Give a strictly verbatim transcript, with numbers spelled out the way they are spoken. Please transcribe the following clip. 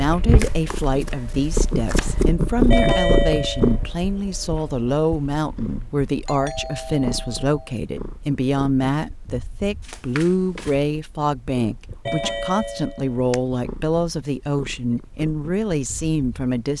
Mounted a flight of these steps, and from their elevation plainly saw the low mountain where the Arch of Phinis was located, and beyond that the thick blue-gray fog bank, which constantly roll like billows of the ocean and really seem from a distance